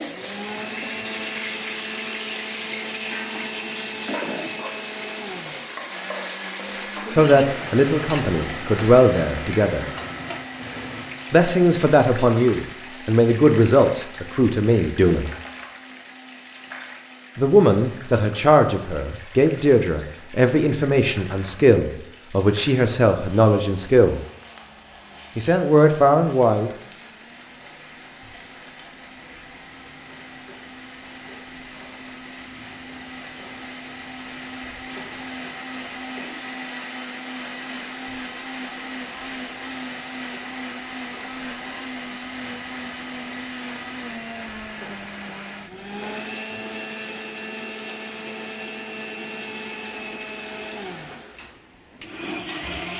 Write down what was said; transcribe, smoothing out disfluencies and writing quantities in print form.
so that a little company could dwell there together. Blessings for that upon you, and may the good results accrue to me, Dulan. The woman that had charge of her gave Deirdre every information and skill of which she herself had knowledge and skill. He sent word far and wide,